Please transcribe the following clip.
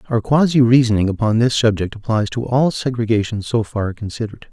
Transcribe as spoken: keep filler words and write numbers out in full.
Our quasi-reasoning upon this subject applies to all segregation so far considered.